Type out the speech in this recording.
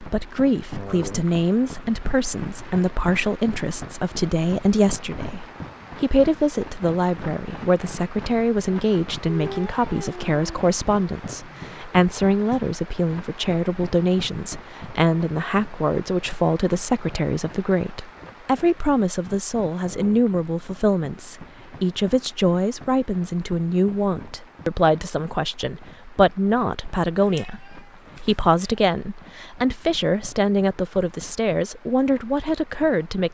But grief cleaves to names and persons and the partial interests of today and yesterday. He paid a visit to the library, where the secretary was engaged in making copies of Kara's correspondence, answering letters appealing for charitable donations, and in the hack words which fall to the secretaries of the great. Every promise of the soul has innumerable fulfillments. Each of its joys ripens into a new want. Replied to some question, but not Patagonia. He paused again, and Fisher, standing at the foot of the stairs, wondered what had occurred to make